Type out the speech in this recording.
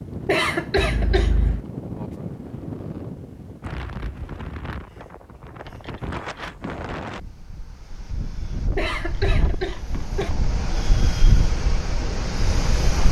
(no speech)